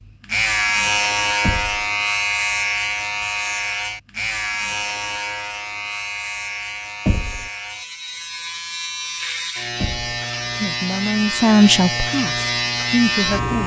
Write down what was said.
Murmuring sounds shall pass into her ear.